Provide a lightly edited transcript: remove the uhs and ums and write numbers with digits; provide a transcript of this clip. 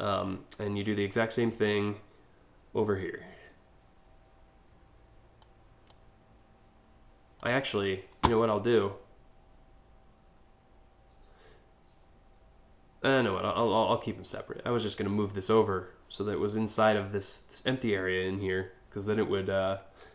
And you do the exact same thing over here. You know what I'll do? No, I'll keep them separate. I was just going to move this over so that it was inside of this empty area in here, because then it would